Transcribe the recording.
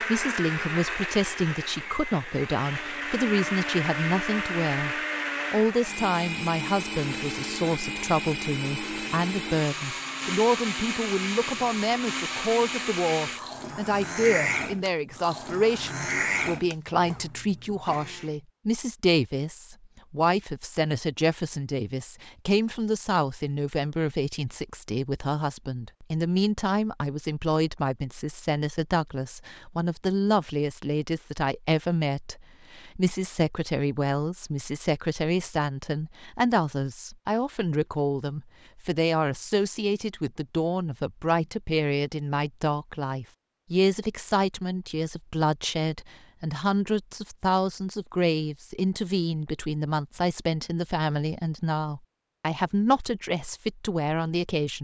Mrs. Lincoln was protesting that she could not go down for the reason that she had nothing to wear. All this time my husband was a source of trouble to me and a burden. The northern people will look upon them as the cause of the war, and I fear, in their exasperation, will be inclined to treat you harshly. Mrs. Davis, wife of Senator Jefferson Davis, came from the South in November of 1860 with her husband. In the meantime, I was employed by Mrs. Senator Douglas, one of the loveliest ladies that I ever met, Mrs. Secretary Wells, Mrs. Secretary Stanton, and others. I often recall them, for they are associated with the dawn of a brighter period in my dark life. Years of excitement, years of bloodshed, and hundreds of thousands of graves intervene between the months I spent in the family and now. I have not a dress fit to wear on the occasion.